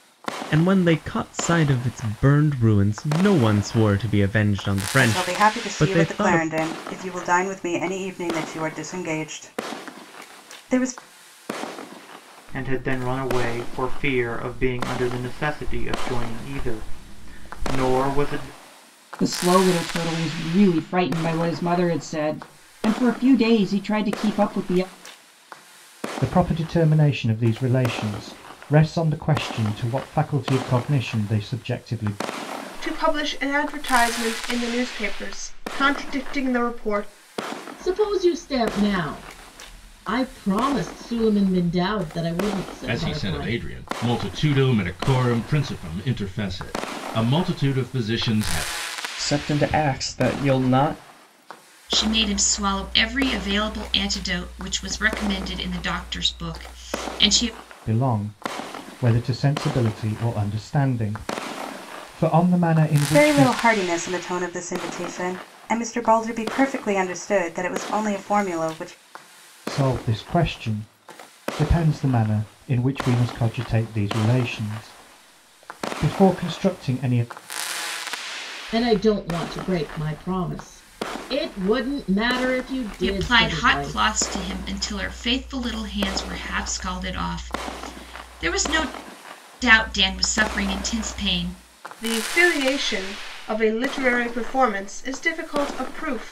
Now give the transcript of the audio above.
And when they caught sight of its burned ruins, no one swore to be avenged on the French. I shall be happy to see you at the Clarendon, if you will dine with me any evening that you are disengaged. And had then run away for fear of being under the necessity of joining either. Nor was it... The slow little turtle was really frightened by what his mother had said, and for a few days he tried to keep up with the... The proper determination of these relations rests on the question to what faculty of cognition they subjectively... To publish an advertisement in the newspapers, contradicting the report. Suppose you stamp now. I promised Suleiman bin Daoud that I wouldn't... As he said of Adrian, multitudum medicorum principum interfecit. A multitude of physicians have... Accept into acts that you'll not... She made him swallow every available antidote which was recommended in the doctor's book, and she... belong, whether to sensibility or understanding. For on the manner in which... Very little heartiness in the tone of this invitation, and Mr. Balderby perfectly understood that it was only a formula which... Solve this question depends the manner in which we must cogitate these relations. Before constructing any... And I don't want to break my promise. It wouldn't matter if you did. He applied hot cloths to him until her faithful little hands were half scalded off. There was no doubt Dan was suffering intense pain. The affiliation of a literary performance is difficult of proof.